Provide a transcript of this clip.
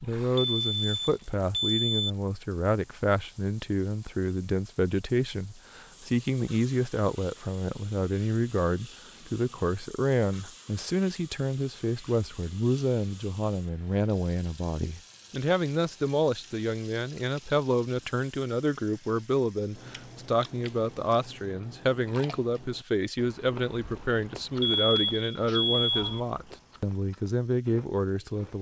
The road was a mere footpath, leading in the most erratic fashion into and through the dense vegetation, seeking the easiest outlet from it without any regard to the course it ran. As soon as he turned his face westward, Musa and the Johannaman ran away in a body. And having thus demolished the young man, Anna Pavlovna turned to another group where Bilibin was talking about the Austrians. Having wrinkled up his face, he was evidently preparing to smooth it out again and utter one of his mots. Kazembe gave orders to let the